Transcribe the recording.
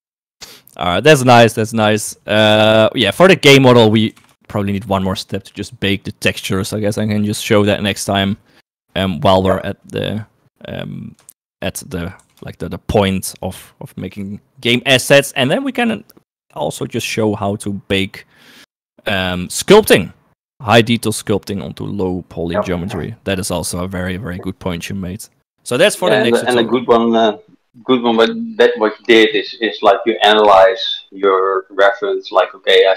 Alright, that's nice, that's nice. Yeah, for the game model, we probably need one more step to just bake the textures. I guess I can just show that next time while we're at the point of making game assets, and then we can also just show how to bake sculpting, high detail sculpting onto low poly geometry. That is also a very, very good point you made. So that's for the next. And a good one. Good one. But that what you did is like you analyze your reference. Like, okay, I